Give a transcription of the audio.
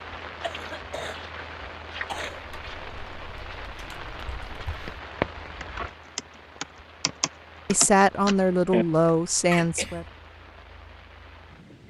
They sat on their little low sand swept